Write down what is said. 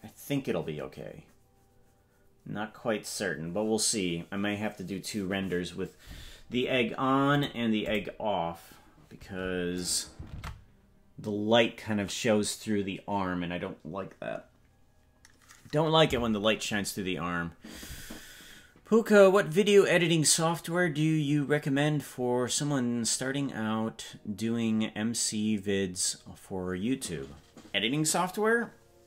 I think it'll be okay. Not quite certain, but we'll see. I may have to do 2 renders with the egg on and the egg off because the light kind of shows through the arm, and I don't like that. Don't like it when the light shines through the arm. Puka, what video editing software do you recommend for someone starting out doing MC vids for YouTube? Editing software?